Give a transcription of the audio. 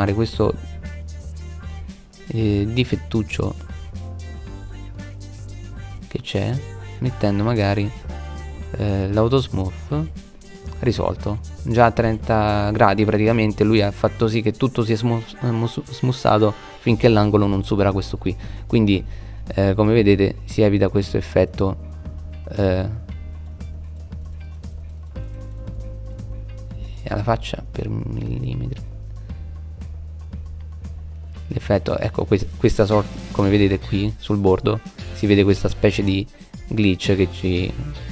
questo difettuccio che c'è, mettendo magari l'autosmooth. Risolto, già a 30 gradi praticamente lui ha fatto sì che tutto sia smussato finché l'angolo non supera questo qui, quindi come vedete si evita questo effetto alla faccia per millimetri. L'effetto, ecco, questa sorta, come vedete qui sul bordo si vede questa specie di glitch che ci